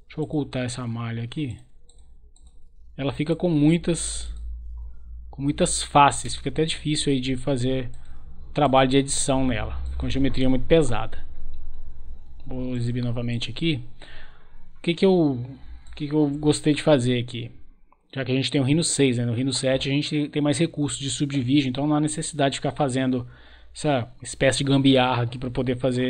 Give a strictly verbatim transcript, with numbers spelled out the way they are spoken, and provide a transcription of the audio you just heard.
Deixa eu ocultar essa malha aqui. Ela fica com muitas com muitas faces, fica até difícil aí de fazer trabalho de edição nela, com geometria muito pesada. Vou exibir novamente aqui. O que que eu, o que que eu gostei de fazer aqui? Já que a gente tem o Rhino seis, né? No Rhino sete a gente tem mais recursos de subdivision, então não há necessidade de ficar fazendo essa espécie de gambiarra aqui para poder fazer